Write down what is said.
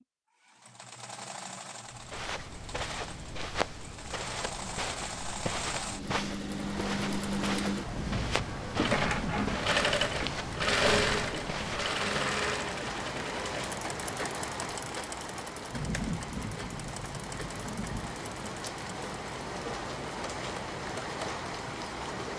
(no speech)